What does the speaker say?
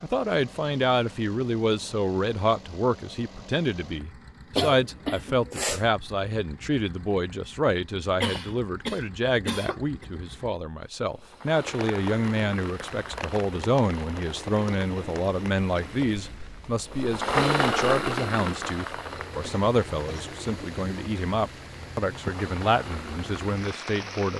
I thought I'd find out if he really was so red-hot to work as he pretended to be. Besides, I felt that perhaps I hadn't treated the boy just right, as I had delivered quite a jag of that wheat to his father myself. Naturally, a young man who expects to hold his own when he is thrown in with a lot of men like these must be as clean and sharp as a hound's tooth, or some other fellows are simply going to eat him up. Products are given Latin names, as when this state board of